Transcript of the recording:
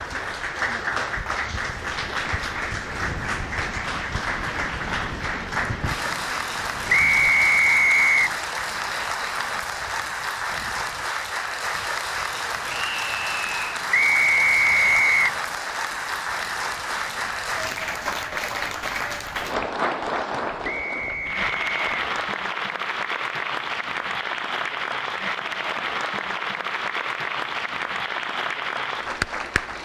(no speech)